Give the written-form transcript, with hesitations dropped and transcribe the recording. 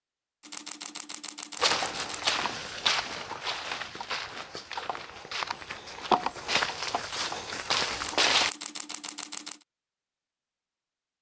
(no speech)